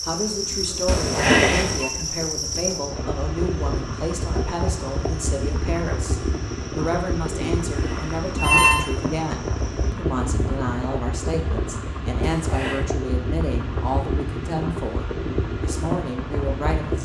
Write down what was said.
How does the true story of Olympia compare with the fable of a nude woman placed on a pedestal in the city of Paris? The Reverend must answer or never tell the truth again. He wants a denial of our statements and ends by virtually admitting all that we contend for. This morning we will write